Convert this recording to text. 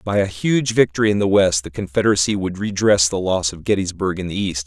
By a huge victory in the West, the Confederacy would redress the loss of Gettysburg in the East.